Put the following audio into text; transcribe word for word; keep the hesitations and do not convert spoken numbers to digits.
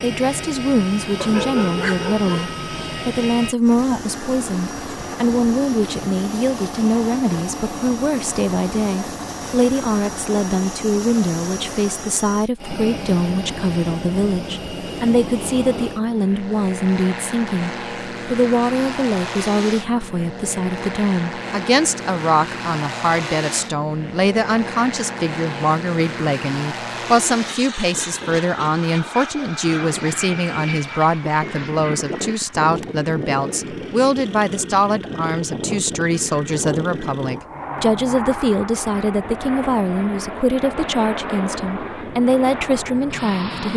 They dressed his wounds, which in general healed readily. But the lance of Marat was poisoned, and one wound which it made yielded to no remedies, but grew worse day by day. Lady Aurex led them to a window which faced the side of the great dome which covered all the village, and they could see that the island was indeed sinking, for the water of the lake was already halfway up the side of the dome. Against a rock on a hard bed of stone lay the unconscious figure of Marguerite Blakeney, while some few paces further on the unfortunate Jew was receiving on his broad back the blows of two stout leather belts, wielded by the stolid arms of two sturdy soldiers of the Republic. Judges of the field decided that the King of Ireland was acquitted of the charge against him, and they led Tristram in triumph to